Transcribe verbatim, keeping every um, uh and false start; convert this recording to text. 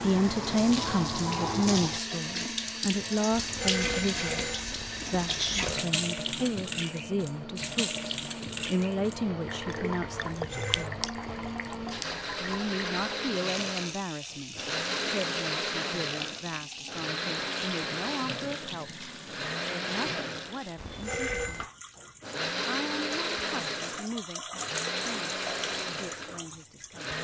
He entertained the company with many stories, and at last came to his work, that concerning the fool and vizier at his thoughts, in relating which he pronounced them as before. You need not feel any embarrassment, said the superior vast astonishment. You need no offer of help. There's nothing whatever can sympathize. I am not accustomed to moving at the same, he explained his discovery.